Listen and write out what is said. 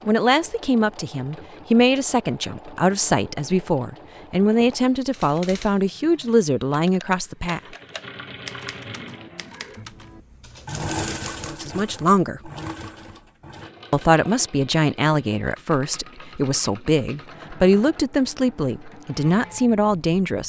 When at last they came up to him, he made a second jump, out of sight as before, and when they attempted to follow, they found a huge lizard lying across the path. It was much longer. They thought it must be a giant alligator at first, it was so big, but he looked at them sleepily. It did not seem at all dangerous.